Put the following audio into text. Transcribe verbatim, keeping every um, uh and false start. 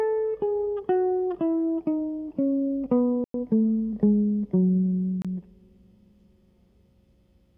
(no speech)